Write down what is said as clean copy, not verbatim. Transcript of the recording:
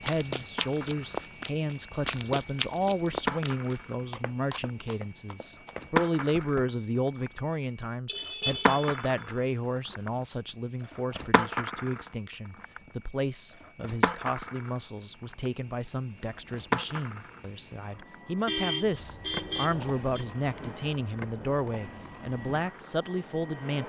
heads, shoulders, hands clutching weapons, all were swinging with those marching cadences. Early laborers of the old Victorian times had followed that dray horse and all such living force producers to extinction. The place of his costly muscles was taken by some dexterous machine. On the other side, he must have this. Arms were about his neck, detaining him in the doorway, and a black, subtly folded mantle